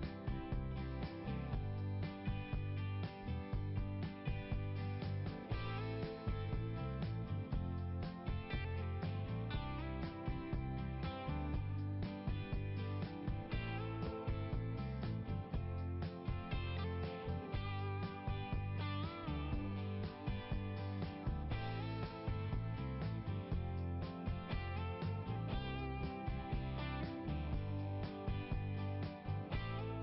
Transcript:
(no speech)